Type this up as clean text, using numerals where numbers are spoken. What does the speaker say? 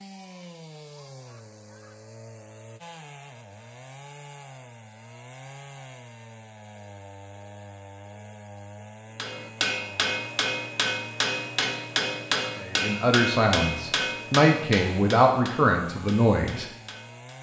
In utter silence, night came without recurrence of the noise.